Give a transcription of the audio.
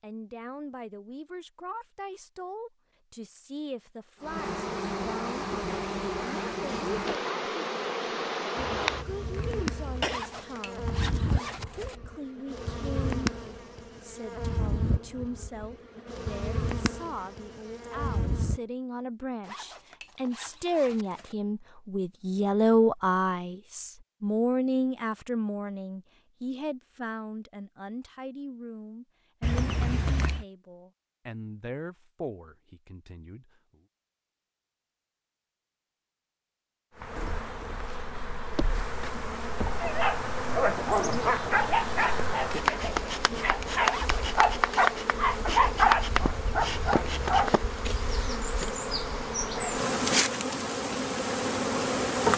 and down by the weaver's croft I stole to see if the flax was brown. Good news on his tongue. How quickly we came, said Tommy to himself. There he saw the old owl sitting on a branch and staring at him with yellow eyes. Morning after morning, he had found an untidy room and an empty table. And therefore, he continued,